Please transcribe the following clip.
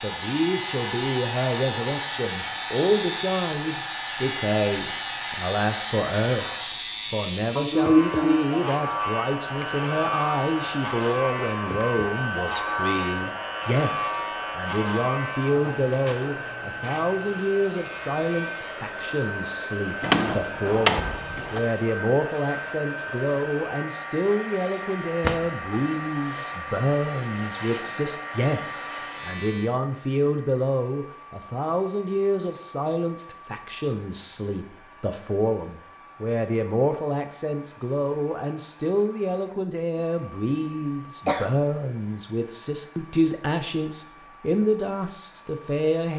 but these shall be her resurrection, all beside decay. Alas for earth, for never shall we see that brightness in her eyes she bore when Rome was free. Yes, and in yon field below, 1,000 years of silenced factions sleep before me, where the immortal accents glow, and still the eloquent air breathes, burns with yes, and in yon field below, 1,000 years of silenced factions sleep before them, where the immortal accents glow, and still the eloquent air breathes, burns with 'tis ashes in the dust, the fair